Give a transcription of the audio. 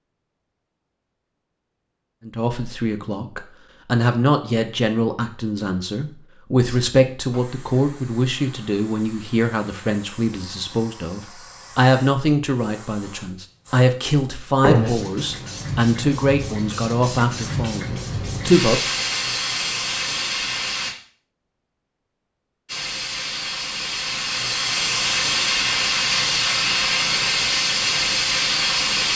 Went off at 3 o'clock, and have not yet General Acton's answer, with respect to what the court would wish you to do when you hear how the French fleet is disposed of. I have nothing to write by the trans. I have killed 5 boars, and 2 great ones got off after falling. 2 bucks.